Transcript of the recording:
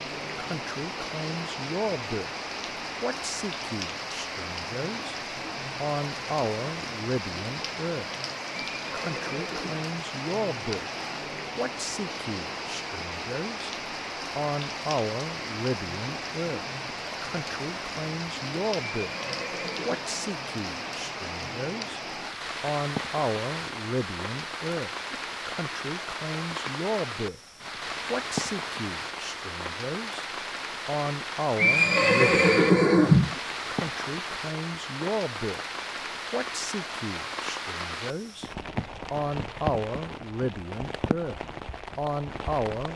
country claims your bill? What seek ye, strangers, on our Libyan earth? Country claims your bill. What seek ye, strangers, on our Libyan earth? Country claims your bill. What seek ye, strangers, on our Libyan earth? Country claims your bill. What seek ye, strangers, on our Libyan earth? Country claims your bill. What seek ye, strangers, on our Libyan earth? On our